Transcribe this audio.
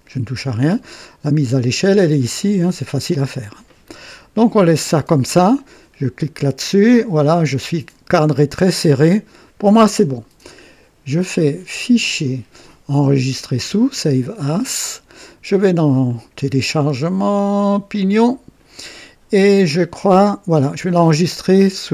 Je ne touche à rien. La mise à l'échelle, elle est ici, hein, c'est facile à faire. Donc on laisse ça comme ça. Je clique là-dessus. Voilà, je suis cadré très serré. Pour moi, c'est bon. Je fais Fichier, enregistrer sous, Save As. Je vais dans Téléchargement, Pignon. Et je crois, voilà, je vais l'enregistrer sous